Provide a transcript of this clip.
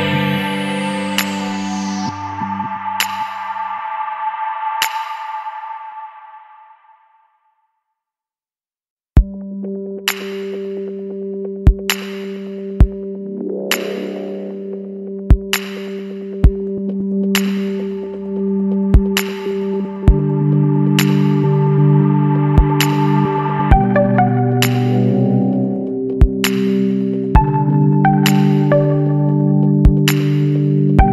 (no speech)